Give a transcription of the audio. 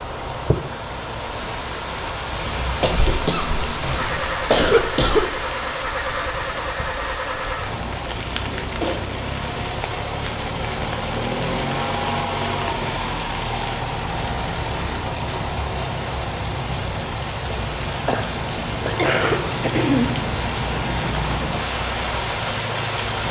(no speech)